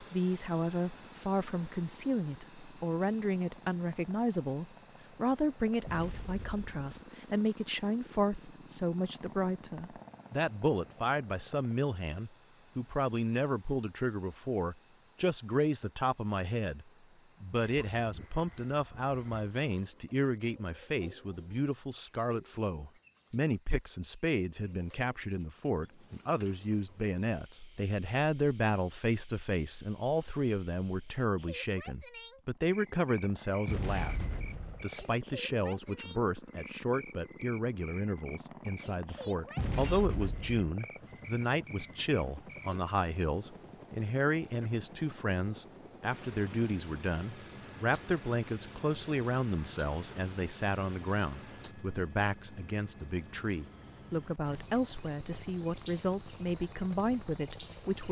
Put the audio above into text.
These, however, far from concealing it, or rendering it unrecognizable, rather bring it out by contrast, and make it shine forth so much the brighter. That bullet, fired by some mill hand, who probably never pulled a trigger before, just grazed the top of my head, but it has pumped enough out of my veins to irrigate my face with a beautiful scarlet flow. Many picks and spades had been captured in the fort, and others used bayonets. They had had their battle face to face, and all three of them were terribly shaken. But they recovered themselves at last, despite the shells which burst at short but irregular intervals inside the fort. Although it was June, the night was chill on the high hills, and Harry and his two friends, after their duties were done, wrapped their blankets closely around themselves as they sat on the ground, with their backs against a big tree. Look about elsewhere to see what results may be combined with it, which